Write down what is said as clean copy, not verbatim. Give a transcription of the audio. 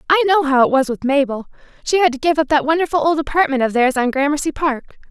I know how it was with Mabel. She had to give up that wonderful old apartment of theirs on Gramercy Park.